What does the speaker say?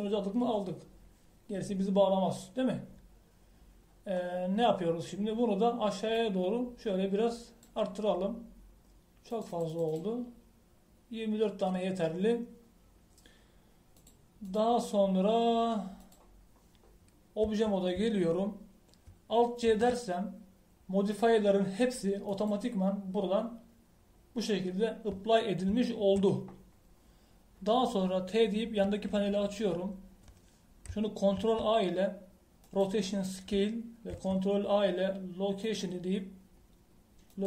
aldık mı? Aldık. Gerisi bizi bağlamaz. Değil mi? Ne yapıyoruz şimdi? Bunu da aşağıya doğru şöyle biraz arttıralım. Çok fazla oldu. 24 tane yeterli. Daha sonra obje moda geliyorum. Alt C dersem modifier'ların hepsi otomatikman buradan bu şekilde apply edilmiş oldu. Daha sonra T deyip yandaki paneli açıyorum. Şunu Ctrl A ile Rotation Scale ve Ctrl A ile Location'ı deyip